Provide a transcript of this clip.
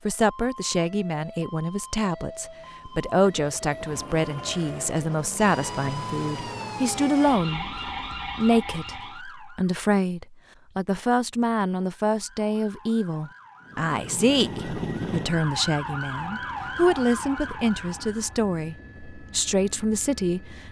For supper, the Shaggy Man ate one of his tablets, but Ojo stuck to his bread and cheese as the most satisfying food. He stood alone, naked and afraid, like the first man on the first day of evil. "I see," returned the Shaggy Man, who had listened with interest to the story. Straight from the city,